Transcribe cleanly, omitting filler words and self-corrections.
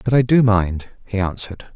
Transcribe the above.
"But I do mind," he answered.